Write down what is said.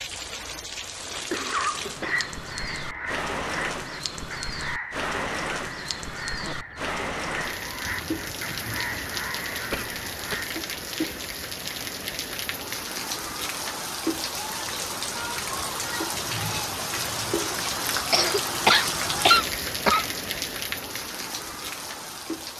(no speech)